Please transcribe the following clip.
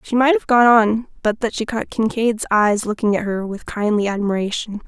She might have gone on, but that she caught Kincaid's eyes looking at her with kindly admiration.